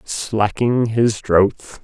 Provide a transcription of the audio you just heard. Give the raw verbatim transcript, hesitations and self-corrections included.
slacking his strength.